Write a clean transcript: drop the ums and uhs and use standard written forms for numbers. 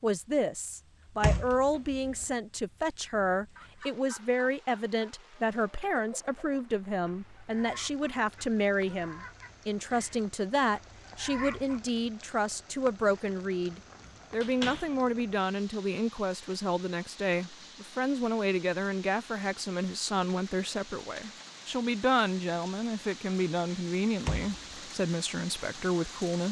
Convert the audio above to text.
was this. By Earl being sent to fetch her, it was very evident that her parents approved of him and that she would have to marry him. In trusting to that, she would indeed trust to a broken reed. There being nothing more to be done until the inquest was held the next day, the friends went away together and Gaffer Hexam and his son went their separate way. "Shall be done, gentlemen, if it can be done conveniently," said Mr. Inspector with coolness.